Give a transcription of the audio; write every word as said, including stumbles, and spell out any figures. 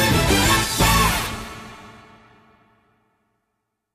(no speech)